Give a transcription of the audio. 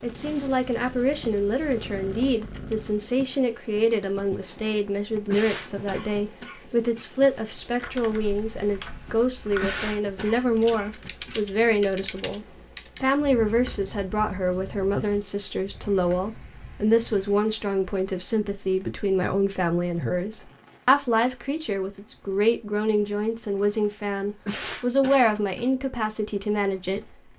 It seemed like an apparition in literature indeed, the sensation it created among the staid, measured lyrics of that day, with its flit of spectral wings and its ghostly refrain of "Nevermore," was very noticeable. Family reverses had brought her, with her mother and sisters, to Lowell, and this was one strong point of sympathy between my own family and hers. The half-live creature, with its great groaning joints and whizzing fan, was aware of my incapacity to manage it,